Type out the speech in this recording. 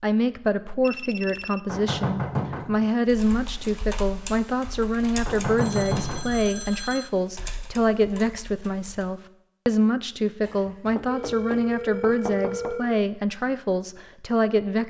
I make but a poor figure at composition. My head is much too fickle, my thoughts are running after birds' eggs, play, and trifles, till I get vexed with myself. Is much too fickle, my thoughts are running after birds' eggs, play, and trifles, till I get vexed